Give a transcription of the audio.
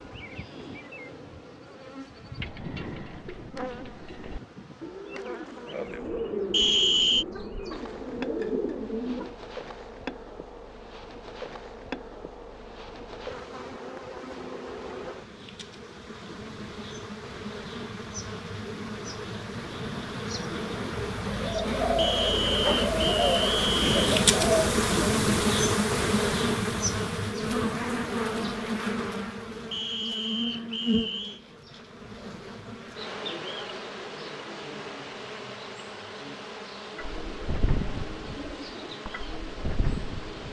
(no speech)